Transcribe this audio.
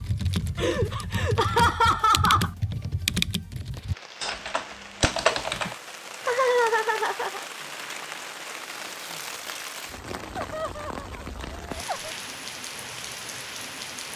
(no speech)